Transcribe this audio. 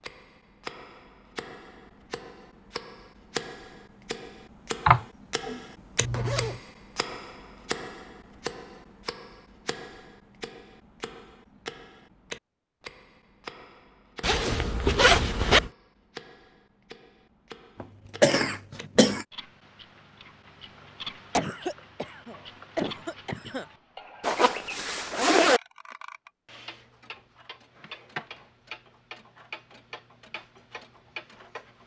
(no speech)